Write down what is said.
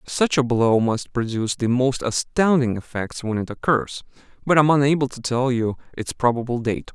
Such a blow must produce the most astounding effects when it occurs, but I'm unable to tell you its probable date.